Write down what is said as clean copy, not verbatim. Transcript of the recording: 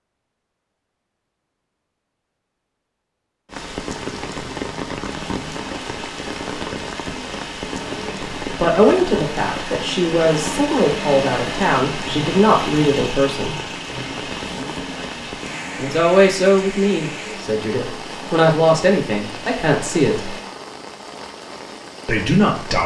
But owing to the fact that she was suddenly called out of town, she did not read it in person. "It's always so with me," said Judith. "When I've lost anything, I can't see it." "They do not die